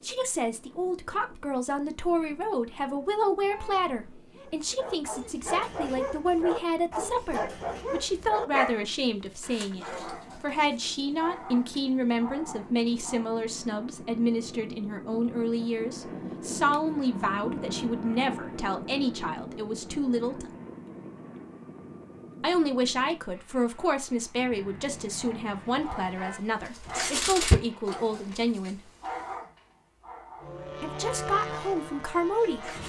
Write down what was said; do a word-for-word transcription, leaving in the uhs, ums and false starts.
She says the old cop girls on the Tory Road have a willow-ware platter, and she thinks it's exactly like the one we had at the supper. But she felt rather ashamed of saying it, for had she not, in keen remembrance of many similar snubs administered in her own early years, solemnly vowed that she would never tell any child it was too little to... I only wish I could, for of course Miss Barry would just as soon have one platter as another, if both were equally old and genuine. I've just got home from Carmody,